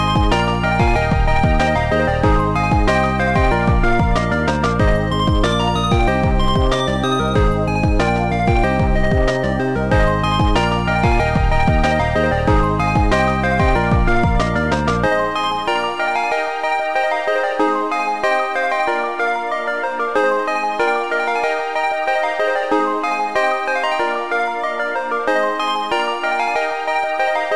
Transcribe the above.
(no speech)